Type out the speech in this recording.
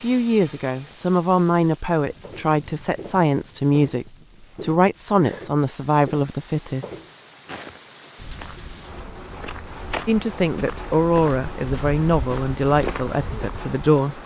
A few years ago, some of our minor poets tried to set science to music, to write sonnets on the survival of the fittest. I seem to think that aurora is a very novel and delightful epithet for the dawn.